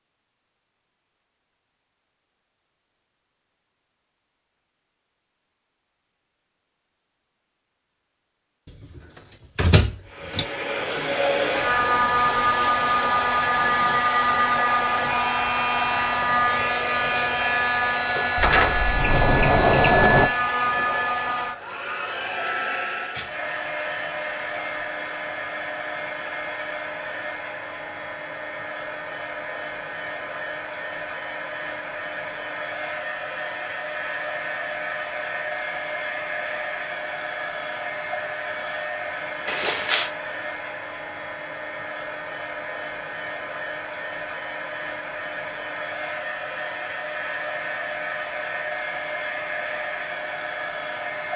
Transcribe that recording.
(no speech)